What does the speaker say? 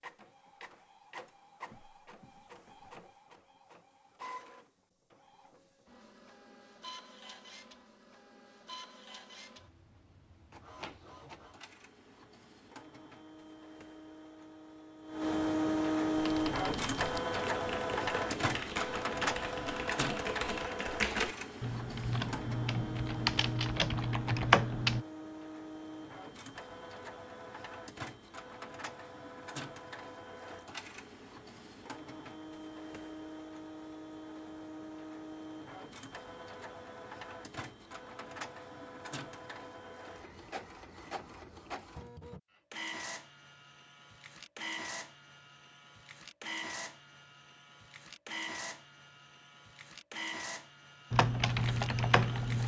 (no speech)